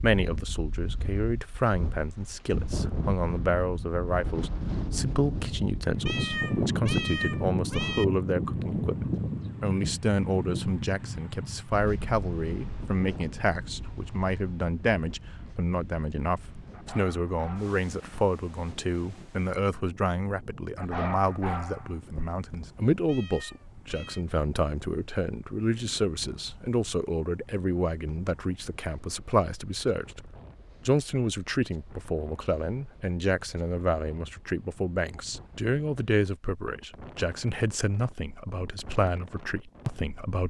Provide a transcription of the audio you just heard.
Many of the soldiers carried frying pans and skillets hung on the barrels of their rifles, simple kitchen utensils, which constituted almost the whole of their cooking equipment. Only stern orders from Jackson kept his fiery cavalry from making attacks which might have done damage, but not damage enough. Snows were gone, the rains that followed were gone too, and the earth was drying rapidly under the mild winds that blew from the mountains. Amid all the bustle, Jackson found time to attend religious services and also ordered every wagon that reached the camp with supplies to be searched. Johnston was retreating before McClellan, and Jackson and the valley must retreat before Banks. During all the days of preparation, Jackson had said nothing about his plan of retreat, nothing about